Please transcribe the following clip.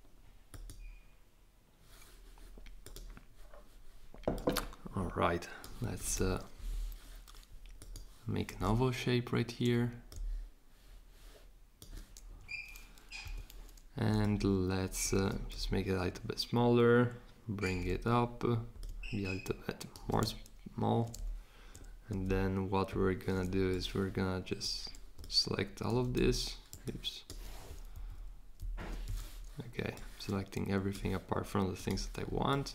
All right, let's make an oval shape right here. And let's just make it a little bit smaller, bring it up, maybe a little bit more small. And then what we're gonna do is we're gonna just select all of this. Oops. Okay, selecting everything apart from the things that I want.